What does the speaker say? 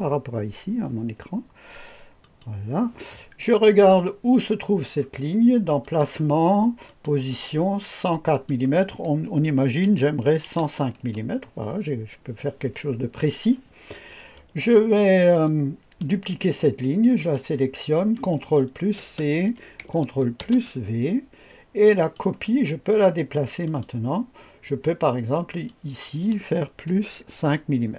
par rapport à ici, à mon écran. Voilà. Je regarde où se trouve cette ligne, dans placement, position, 104 mm. On imagine, j'aimerais 105 mm. Voilà, je peux faire quelque chose de précis. Je vais dupliquer cette ligne, je la sélectionne, CTRL plus C, CTRL plus V. Et la copie, je peux la déplacer maintenant. Je peux par exemple ici faire plus 5 mm.